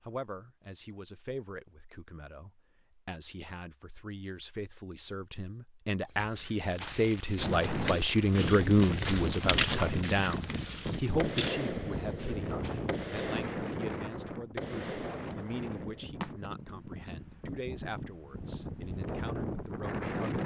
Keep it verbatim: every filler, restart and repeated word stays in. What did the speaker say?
However, as he was a favorite with Cucumetto, as he had for three years faithfully served him, and as he had saved his life by shooting a dragoon who was about to cut him down, he hoped the chief would have pity on him. At length he advanced toward the group, the meaning of which he could not comprehend. Two days afterwards, in an encounter with the Roman